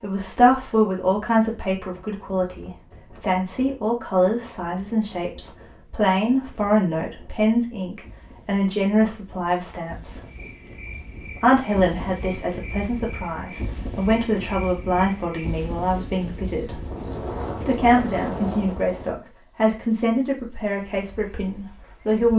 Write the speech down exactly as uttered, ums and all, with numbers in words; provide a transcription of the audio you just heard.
It was stuffed full with all kinds of paper of good quality, fancy, all colours, sizes and shapes, plain, foreign note, pens, ink, and a generous supply of stamps. Aunt Helen had this as a pleasant surprise, and went to the trouble of blindfolding me while I was being fitted. Mister Camperdown, continued Greystock, has consented to prepare a case for a pin, though he will